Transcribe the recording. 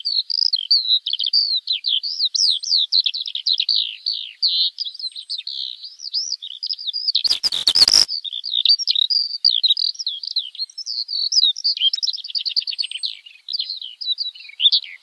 (no speech)